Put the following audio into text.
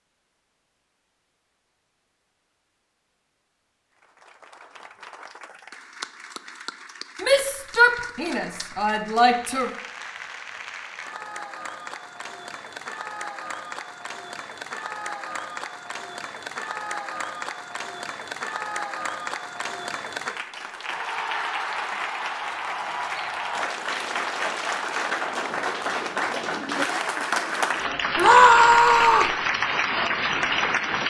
Mr. Penis, I'd like to...